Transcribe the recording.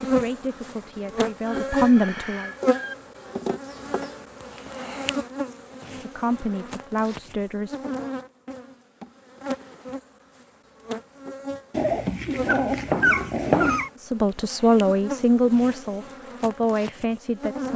great difficulty had prevailed upon them to light. Accompanied with loud stutters. Impossible to swallow a single morsel, although I fancied that